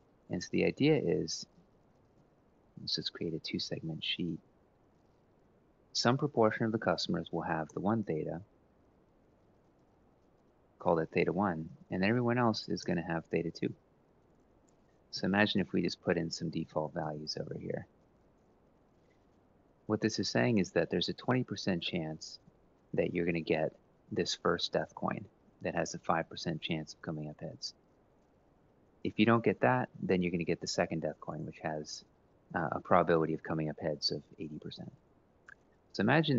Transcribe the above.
And so the idea is, let's just create a 2-segment sheet. Some proportion of the customers will have the one theta, call it theta 1, and everyone else is going to have theta 2. So imagine if we just put in some default values over here. What this is saying is that there's a 20% chance that you're going to get this first death coin that has a 5% chance of coming up heads. If you don't get that, then you're going to get the second death coin, which has a probability of coming up heads of 80%. So imagine